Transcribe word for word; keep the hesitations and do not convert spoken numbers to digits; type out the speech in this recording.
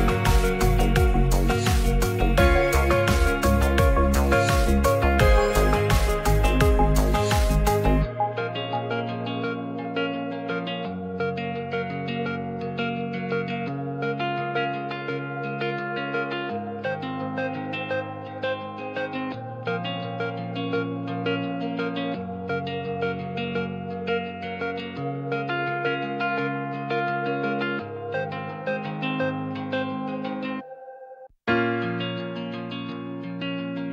(no speech)